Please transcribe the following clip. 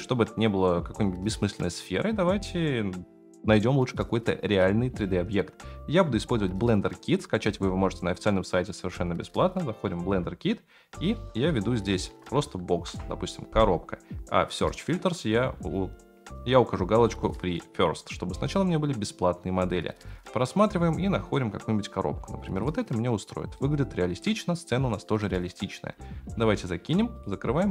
чтобы это не было какой-нибудь бессмысленной сферой, давайте найдем лучше какой-то реальный 3D-объект. Я буду использовать Blender Kit, скачать вы его можете на официальном сайте совершенно бесплатно, заходим в Blender Kit, и я веду здесь просто бокс, допустим, коробка, а в Search Filters я укажу галочку Free First, чтобы сначала у меня были бесплатные модели. Просматриваем и находим какую-нибудь коробку. Например, вот это меня устроит. Выглядит реалистично, сцена у нас тоже реалистичная. Давайте закинем, закрываем